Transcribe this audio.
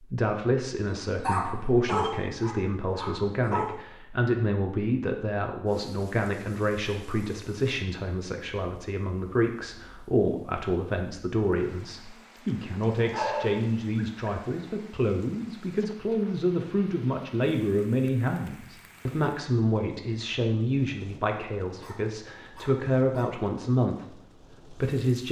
Doubtless, in a certain proportion of cases, the impulse was organic, and it may well be that there was an organic and racial predisposition to homosexuality among the Greeks, or, at all events, the Dorians. You cannot exchange these trifles for clothes, because clothes are the fruit of much labour of many hands. The maximum weight is shown usually by Cale's figures to occur about once a month, but it is